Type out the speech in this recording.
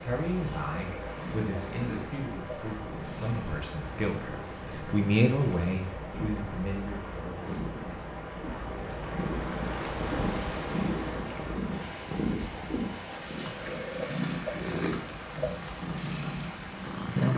Carrying by with its indisputable proof of some person's guilt, we made our way through the familiar courtroom.